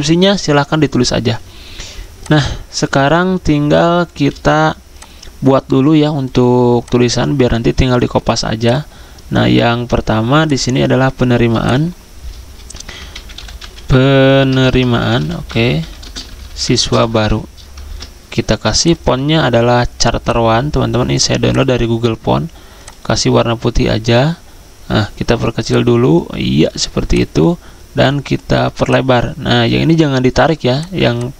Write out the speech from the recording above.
Fungsinya silahkan ditulis aja. Nah, sekarang tinggal kita buat dulu ya untuk tulisan, biar nanti tinggal dikopas aja. Nah, yang pertama di sini adalah penerimaan. Oke. Siswa baru. Kita kasih fontnya adalah Charter One, teman-teman. Ini saya download dari Google Font. Kasih warna putih aja. Nah, kita perkecil dulu. Iya, seperti itu. Dan kita perlebar. Nah, yang ini jangan ditarik ya, yang